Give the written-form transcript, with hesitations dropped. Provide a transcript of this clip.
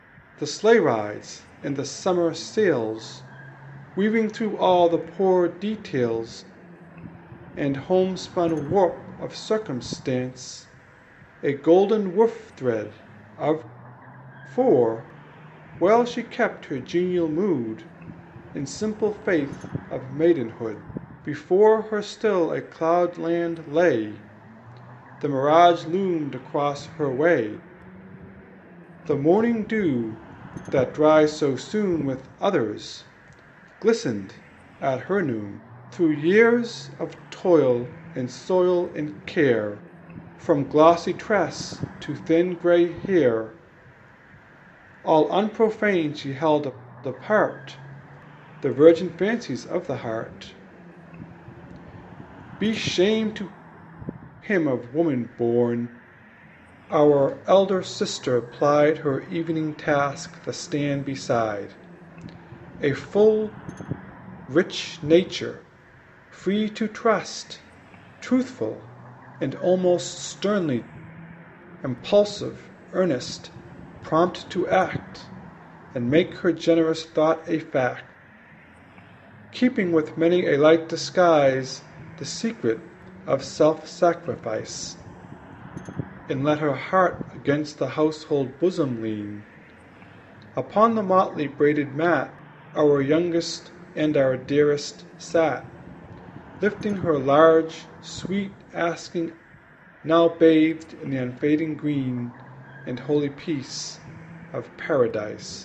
The sleigh rides and the summer sails, weaving through all the poor details and homespun warp of circumstance, a golden woof thread of for well she kept her genial mood in simple faith of maidenhood. Before her still a cloudland lay, the mirage loomed across her way. The morning dew, that dries so soon with others, glistened at her noon. Through years of toil and soil and care, from glossy tress to thin gray hair, all unprofane she held apart the virgin fancies of the heart. Be shame to him of woman born. Our elder sister plied her evening task the stand beside. A full, rich nature, free to trust, truthful, and almost sternly impulsive, earnest, prompt to act, and make her generous thought a fact. Keeping with many a light disguise the secret of self-sacrifice, and let her heart against the household bosom lean. Upon the motley braided mat our youngest and our dearest sat, lifting her large, sweet asking, now bathed in the unfading green and holy peace of paradise.